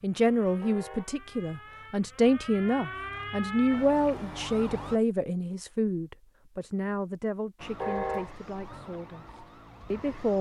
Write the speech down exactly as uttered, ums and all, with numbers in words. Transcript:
In general he was particular and dainty enough, and knew well each shade of flavour in his food. But now the devilled chicken tasted like sawdust. Before